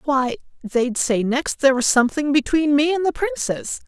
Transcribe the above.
Why, they'd say next there was something between me and the princess.